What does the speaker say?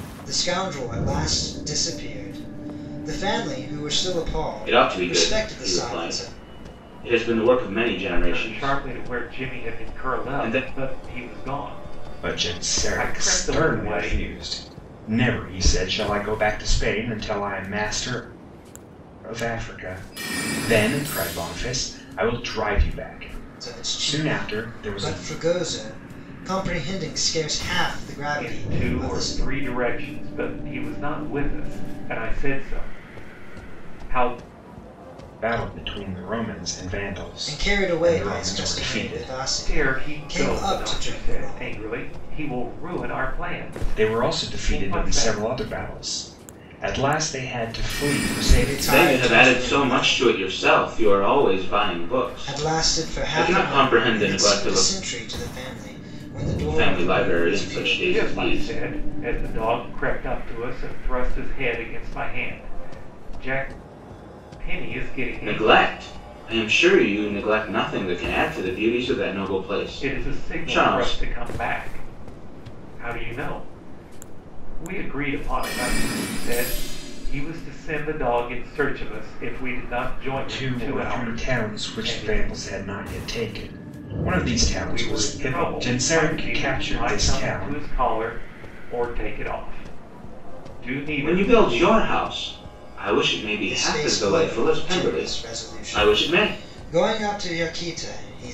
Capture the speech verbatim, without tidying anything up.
The scoundrel at last disappeared. The family, who were still appalled, it ought to be respected good, the silence. It has been the work of many generations. Sharply to where Jimmy had been curled up, and then but he was gone. But Genseric sternly refused. Never, he said, shall I go back to Spain until I am master of Africa. Then, cried Boniface, I will drive you back. So soon after, there was but a... But Fragoso, comprehending scarce half the gravity in two or this... three directions, but he was not with us, and I said so. How... Battled between the Romans and Vandals. And carried away and by his defeated. Here he came up to Japan angrily. He will ruin our plan. They were also defeated in several other battles. At last they had to flee for safety. Then you have added so much to it yourself. You are always buying books. Had lasted for half I cannot comprehend the neglect of a century to the family. When the door family library in such days as these. Said, as the dog crept up to us and thrust his head against my hand. Jack Penny is getting neglect. I am sure you neglect nothing that can add to the beauties of that noble place. It is a signal Charles. for us to come back. How do you know? We agreed upon it. He said he was to send the dog in search of us if we did not join him to or three towns which the Vandals had not yet taken. One of these towns we was Hippo. Genseric captured this town. To his collar or take it off. Do neither. When you build your house, I wish it may be half as delightful as Pemberley. I wish it may. Going up to Yaquita, he